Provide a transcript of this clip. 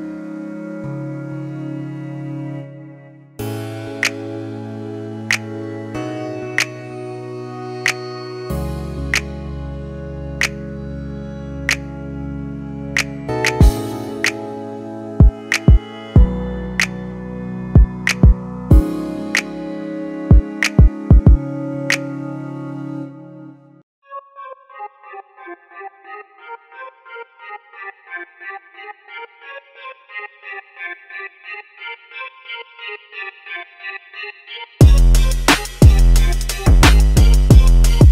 (no speech)